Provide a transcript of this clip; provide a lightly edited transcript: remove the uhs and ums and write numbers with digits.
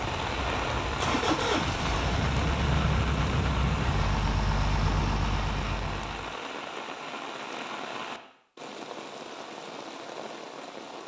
(no speech)